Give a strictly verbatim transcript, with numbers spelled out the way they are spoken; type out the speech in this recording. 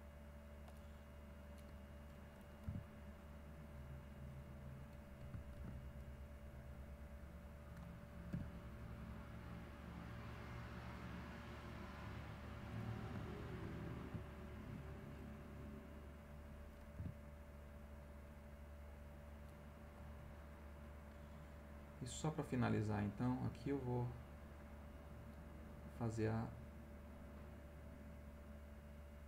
E só para finalizar, então, aqui eu vou fazer a